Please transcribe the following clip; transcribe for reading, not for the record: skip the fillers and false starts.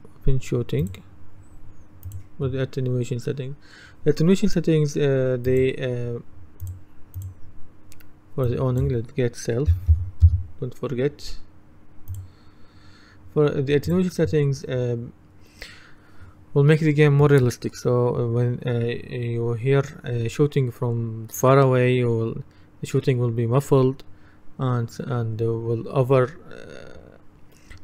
open shooting with the attenuation setting. The attenuation settings for the awning, let's get self, don't forget. For the attenuation settings will make the game more realistic, so when you hear shooting from far away, the shooting will be muffled and will